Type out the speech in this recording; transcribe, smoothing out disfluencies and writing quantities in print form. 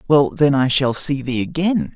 Well, then I shall see thee again.